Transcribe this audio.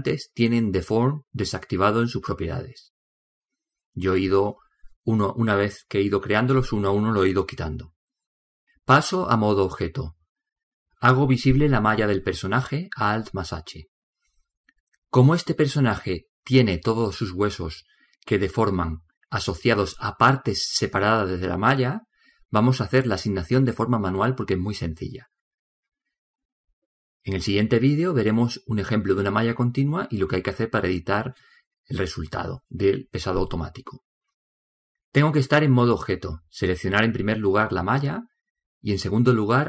tienen deform desactivado en sus propiedades. Yo he ido, una vez que he ido creándolos uno a uno, lo he ido quitando. Paso a modo objeto. Hago visible la malla del personaje, Alt+H. Como este personaje tiene todos sus huesos que deforman asociados a partes separadas de la malla, vamos a hacer la asignación de forma manual porque es muy sencilla. En el siguiente vídeo veremos un ejemplo de una malla continua y lo que hay que hacer para editar el resultado del pesado automático. Tengo que estar en modo objeto, seleccionar en primer lugar la malla y en segundo lugar